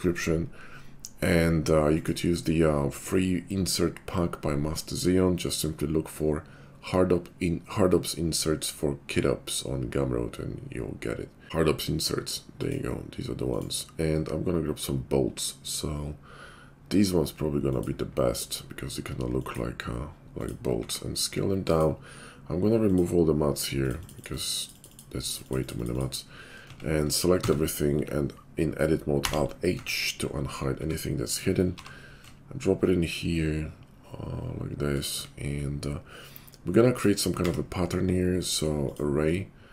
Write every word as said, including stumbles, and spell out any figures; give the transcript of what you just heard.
description. And uh, you could use the uh, free insert pack by Master Xeon. Just simply look for Hardops in Hardops inserts for KitOps on Gumroad and you'll get it. Hardops inserts, there you go, these are the ones. And I'm gonna grab some bolts. So these ones probably gonna be the best because they kind of look like uh, like bolts, and scale them down. I'm gonna remove all the mats here because that's way too many mats, and select everything, and in edit mode Alt H to unhide anything that's hidden. And drop it in here uh, like this, and uh, we're gonna create some kind of a pattern here. So array,